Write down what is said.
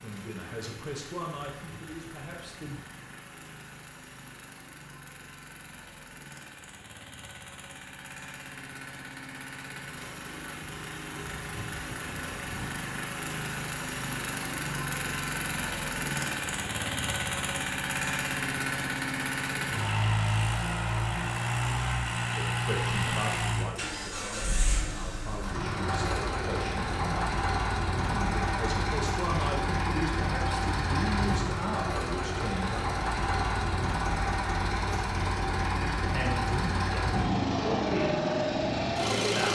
has a pressed one. I think it is perhaps the